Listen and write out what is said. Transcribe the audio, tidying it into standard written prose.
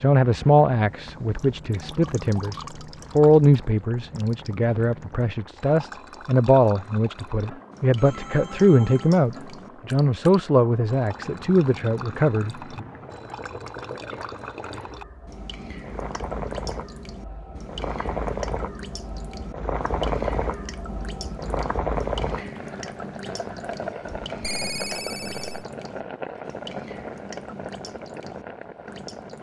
John had a small axe with which to split the timbers, 4 old newspapers in which to gather up the precious dust, and a bottle in which to put it. We had but to cut through and take them out. John was so slow with his axe that 2 of the trout were covered.